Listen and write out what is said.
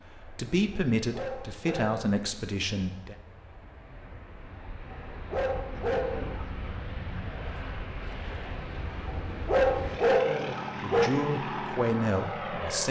To be permitted to fit out an expedition. Jules Poinel